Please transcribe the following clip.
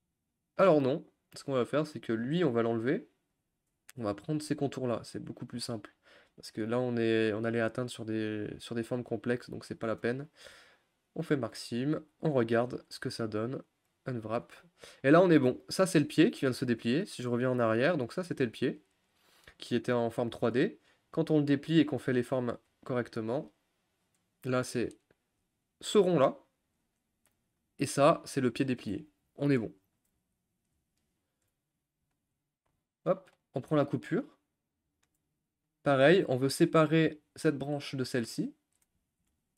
Alors non, ce qu'on va faire, c'est que lui, on va l'enlever. On va prendre ces contours-là, c'est beaucoup plus simple. Parce que là, on allait atteindre sur des formes complexes, donc c'est pas la peine. On fait maxime, on regarde ce que ça donne. Unwrap. Et là, on est bon. Ça, c'est le pied qui vient de se déplier. Si je reviens en arrière, donc ça, c'était le pied qui était en forme 3D. Quand on le déplie et qu'on fait les formes correctement, là, c'est ce rond-là. Et ça, c'est le pied déplié. On est bon. Hop, on prend la coupure. Pareil, on veut séparer cette branche de celle-ci.